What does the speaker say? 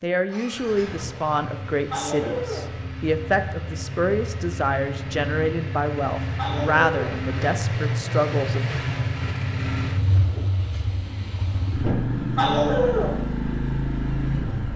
They are usually the spawn of great cities, the effect of the spurious desires generated by wealth, rather than the desperate struggles of